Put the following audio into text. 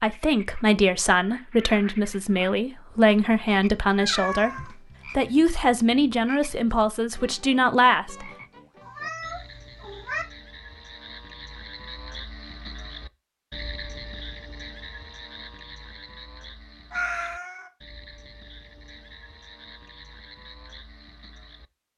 "I think, my dear son," returned Mrs. Maylie, laying her hand upon his shoulder, "that youth has many generous impulses which do not last.